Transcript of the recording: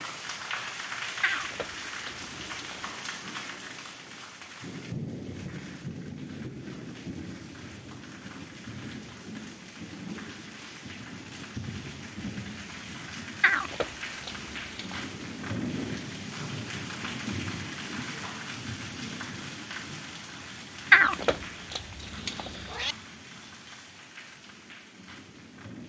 (no speech)